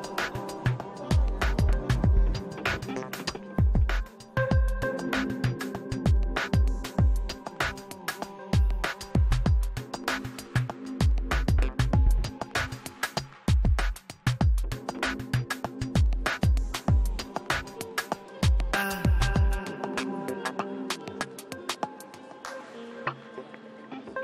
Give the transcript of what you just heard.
(no speech)